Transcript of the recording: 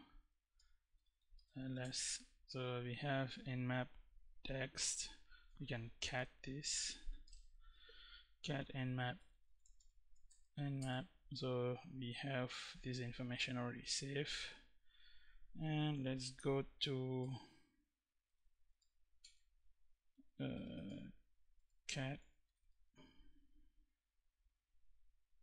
So we have nmap text. We can cat this, cat nmap. So we have this information already saved, and let's go to cat